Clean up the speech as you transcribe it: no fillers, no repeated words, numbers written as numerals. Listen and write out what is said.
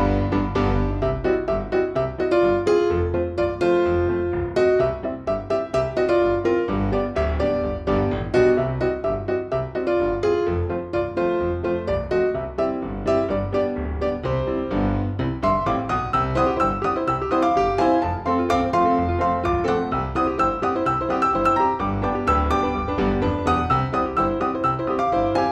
(no speech)